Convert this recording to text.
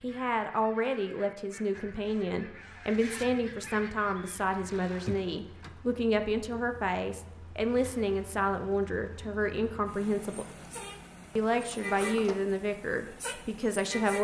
He had already left his new companion and been standing for some time beside his mother's knee, looking up into her face and listening in silent wonder to her incomprehensible. He lectured by you than the vicar, because I should have